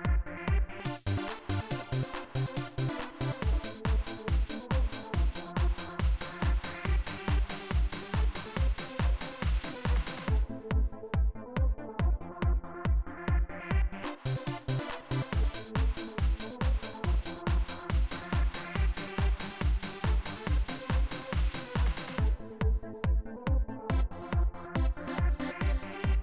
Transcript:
(no speech)